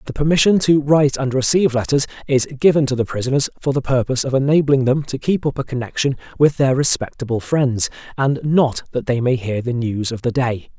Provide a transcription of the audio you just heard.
The permission to write and receive letters is given to the prisoners for the purpose of enabling them to keep up a connection with their respectable friends, and not that they may hear the news of the day.